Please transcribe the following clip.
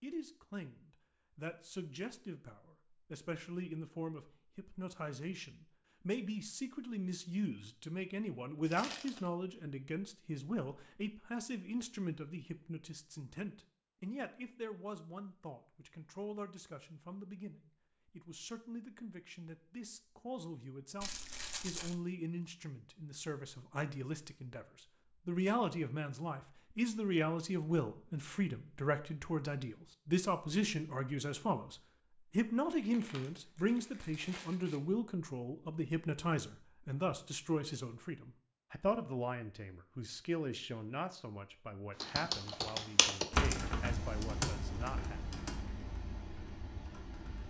It is claimed that suggestive power, especially in the form of hypnotization, may be secretly misused to make anyone, without his knowledge and against his will, a passive instrument of the hypnotist's intent. And yet, if there was one thought which controlled our discussion from the beginning, it was certainly the conviction that this causal view itself is only an instrument in the service of idealistic endeavors. The reality of man's life is the reality of will and freedom directed towards ideals. This opposition argues as follows. Hypnotic influence brings the patient under the will control of the hypnotizer, and thus destroys his own freedom. I thought of the lion tamer, whose skill is shown not so much by what happens while he's in the cage as by what does not happen.